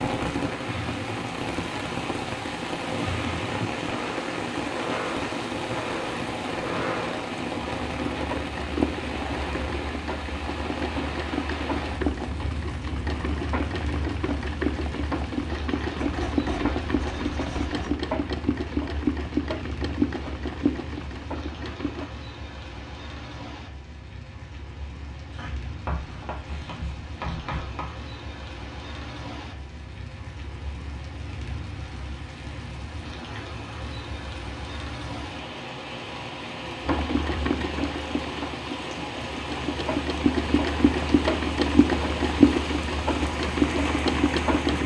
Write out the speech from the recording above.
(no speech)